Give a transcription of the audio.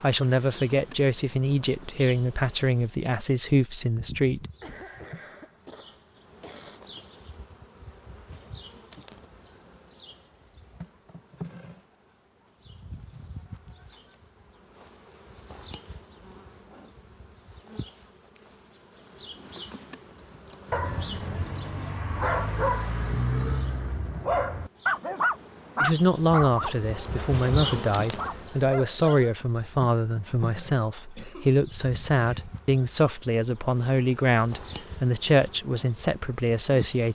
I shall never forget Joseph in Egypt hearing the pattering of the ass's hoofs in the street. It was not long after this before my mother died, and I was sorrier for my father than for myself. He looked so sad, sing softly as upon holy ground, and the church was inseparably associated